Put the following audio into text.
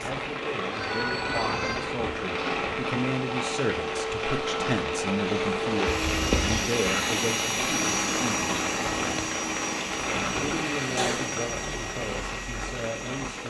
He commanded his servants to pitch tents in the open field, and there await the king.